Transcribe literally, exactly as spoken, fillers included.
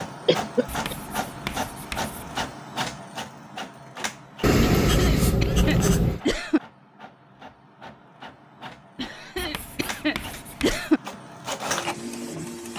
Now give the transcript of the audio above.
(no speech)